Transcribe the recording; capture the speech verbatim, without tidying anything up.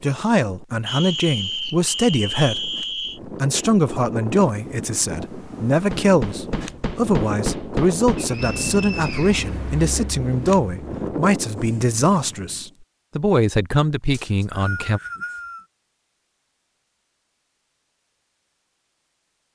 Jehiel and Hannah Jane were steady of head, and strong of heart when joy, it is said, never kills. Otherwise, the results of that sudden apparition in the sitting room doorway might have been disastrous. The boys had come to Peking on camp.